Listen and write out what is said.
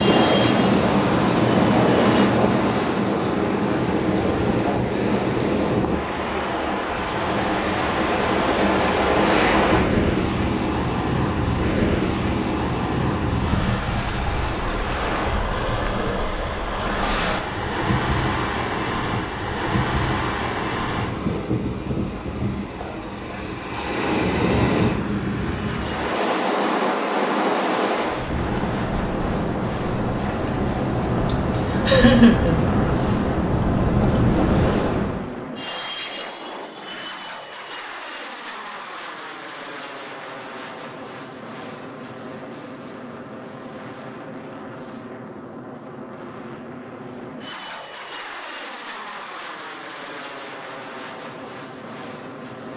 (no speech)